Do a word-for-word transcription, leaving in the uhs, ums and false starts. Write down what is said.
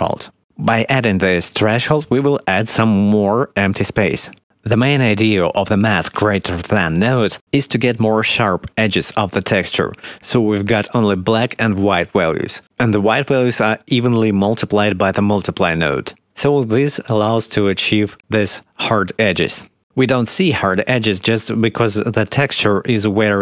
alt. By adding this threshold, we will add some more empty space. The main idea of the mask greater than node is to get more sharp edges of the texture, so we've got only black and white values, and the white values are evenly multiplied by the multiply node. So this allows to achieve these hard edges. We don't see hard edges just because the texture is very